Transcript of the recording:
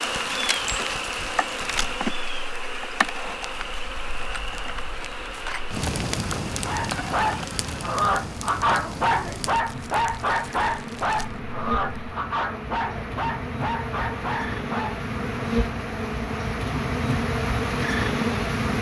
(no speech)